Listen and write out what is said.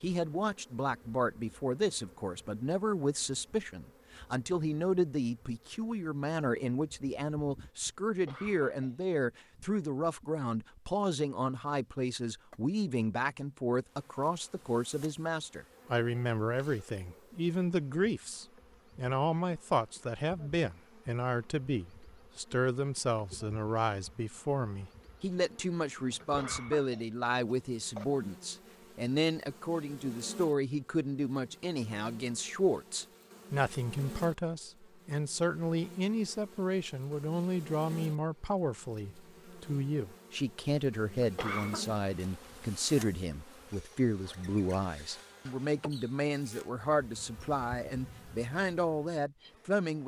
He had watched Black Bart before this, of course, but never with suspicion, until he noted the peculiar manner in which the animal skirted here and there through the rough ground, pausing on high places, weaving back and forth across the course of his master. I remember everything, even the griefs, and all my thoughts that have been and are to be, stir themselves and arise before me. He let too much responsibility lie with his subordinates, and then, according to the story, he couldn't do much anyhow against Schwartz. Nothing can part us, and certainly any separation would only draw me more powerfully to you. She canted her head to one side and considered him with fearless blue eyes. We're making demands that were hard to supply, and behind all that, Fleming